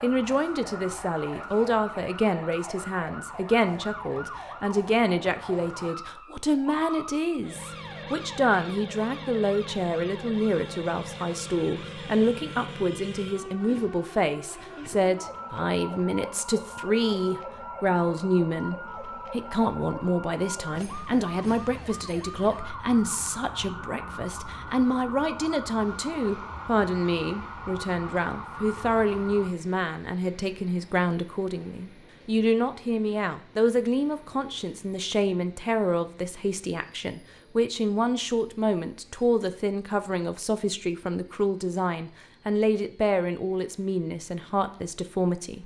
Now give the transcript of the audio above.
In rejoinder to this sally, old Arthur again raised his hands, again chuckled, and again ejaculated, "What a man it is!" Which done, he dragged the low chair a little nearer to Ralph's high stool, and looking upwards into his immovable face, said, 5 minutes to 3, growled Newman. "It can't want more by this time, and I had my breakfast at 8 o'clock, and such a breakfast, and my right dinner time too." "Pardon me," returned Ralph, who thoroughly knew his man, and had taken his ground accordingly. "You do not hear me out." There was a gleam of conscience in the shame and terror of this hasty action, which in one short moment tore the thin covering of sophistry from the cruel design, and laid it bare in all its meanness and heartless deformity.